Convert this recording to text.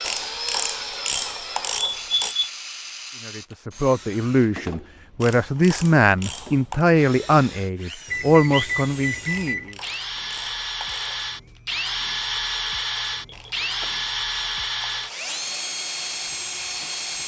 in order to support the illusion, whereas this man, entirely unaided, almost convinced me.